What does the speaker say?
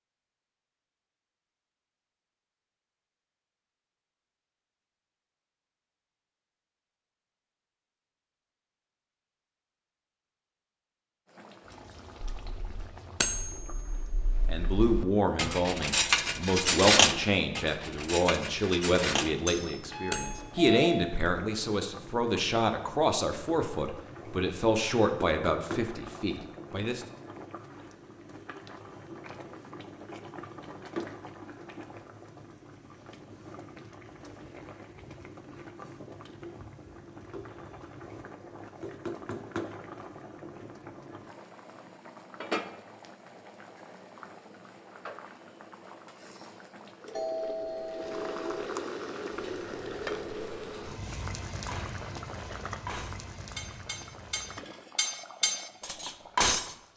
And blew warm, involving a most welcome change after the raw and chilly weather we had lately experienced. He had aimed, apparently, so as to throw the shot across our forefoot, but it fell short by about 50 feet. By this